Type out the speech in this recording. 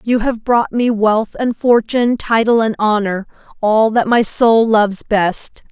You have brought me wealth and fortune, title and honor, all that my soul loves best.